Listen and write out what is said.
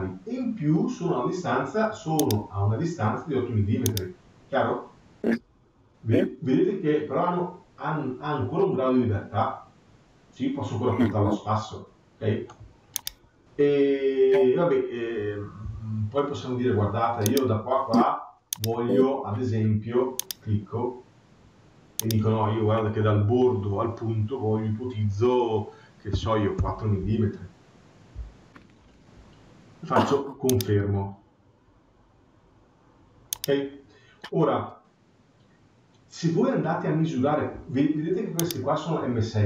e in più sono a una distanza di 8 mm. Chiaro? Vedete che però hanno ancora un grado di libertà. Sì, posso ancora portarlo a spasso, ok? E vabbè, poi possiamo dire, guardate, io da qua a qua voglio, ad esempio, clicco e dico no, io guarda che dal bordo al punto voglio, ipotizzo, che so io, 4 mm. Faccio confermo. Ok? Ora, se voi andate a misurare, vedete che questi qua sono M6.